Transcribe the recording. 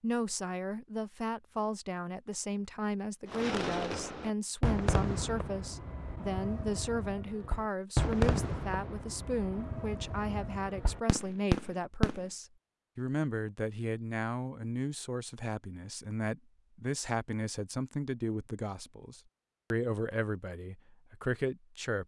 No, sire. The fat falls down at the same time as the gravy does and swims on the surface. Then the servant who carves removes the fat with a spoon, which I have had expressly made for that purpose." He remembered that he had now a new source of happiness, and that this happiness had something to do with the Gospels. Over everybody, a cricket chirped